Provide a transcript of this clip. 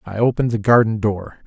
I opened the garden door.